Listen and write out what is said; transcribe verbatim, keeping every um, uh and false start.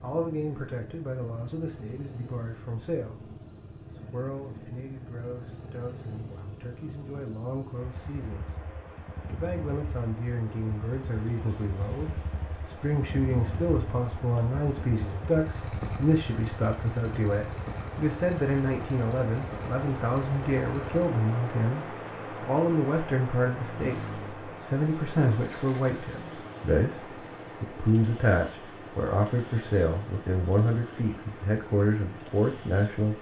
All the game protected by the laws of the state is debarred from sale. Squirrels, pigs, grouse, doves, and wild turkeys enjoy long closed seasons. The bag limits on deer and game birds are reasonably low. Spring shooting still is possible on nine species of ducks, and this should be stopped without delay. It is said that in nineteen eleven, eleven thousand deer were killed in Montana, all in the western part of the state, seventy percent of which were whitetails. This, with plumes attached, were offered for sale within one hundred feet of the headquarters of the fourth National